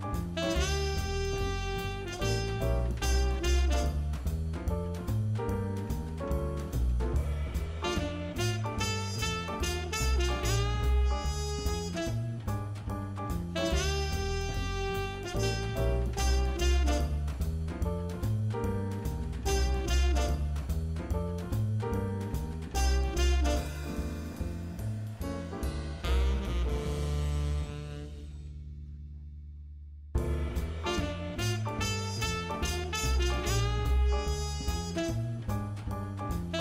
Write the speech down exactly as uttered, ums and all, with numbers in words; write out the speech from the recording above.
(no speech)